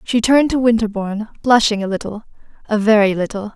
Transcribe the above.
She turned to Winterbourne, blushing a little, a very little.